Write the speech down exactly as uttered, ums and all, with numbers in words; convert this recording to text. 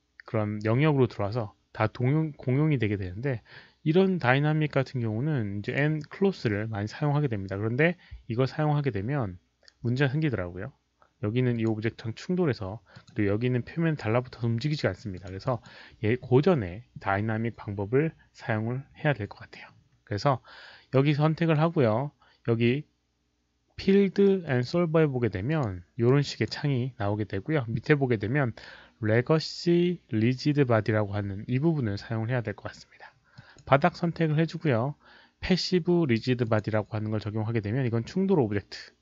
그런 영역으로 들어와서 다 동용, 공용이 되게 되는데, 이런 다이나믹 같은 경우는 이제 and close를 많이 사용하게 됩니다. 그런데 이걸 사용하게 되면 문제가 생기더라고요. 여기는 이 오브젝트랑 충돌해서, 그리고 여기는 표면 달라붙어서 움직이지 않습니다. 그래서 예, 고전에 다이나믹 방법을 사용을 해야 될 것 같아요. 그래서 여기 선택을 하고요. 여기 필드 앤 솔버에 보게 되면 이런 식의 창이 나오게 되고요. 밑에 보게 되면 레거시 리지드 바디라고 하는 이 부분을 사용을 해야 될 것 같습니다. 바닥 선택을 해주고요. 패시브 리지드 바디라고 하는 걸 적용하게 되면 이건 충돌 오브젝트